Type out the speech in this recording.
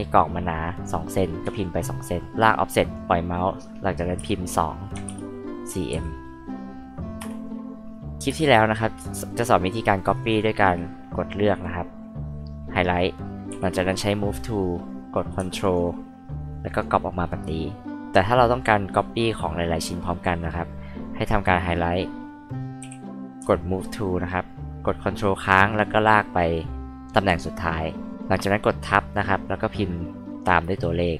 กล่องมันหนา2 เซนก็พิมพ์ไป2 เซนลาก offset ปล่อยเมาส์หลังจากนั้นพิมพ์2 cm คลิปที่แล้วนะครับจะสอนวิธีการ copy ด้วยการกดเลือกนะครับ highlight หลังจากนั้นใช้ move tool กด control แล้วก็ copy ออกมาแบบนี้แต่ถ้าเราต้องการ copy ของหลายๆชิ้นพร้อมกันนะครับให้ทำการ highlight กด move tool นะครับกด control ค้างแล้วก็ลากไปตำแหน่งสุดท้ายหลังจากนั้นกดทับนะครับแล้วก็พิมพ์ตามด้วยตัวเลข